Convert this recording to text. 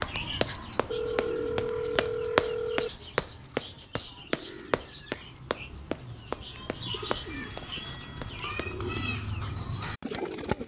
(no speech)